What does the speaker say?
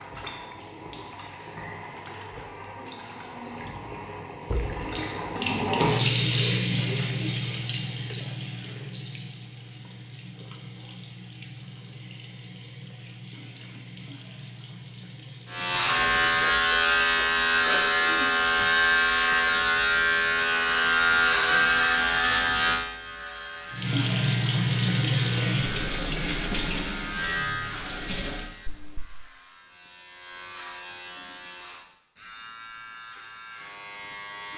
(no speech)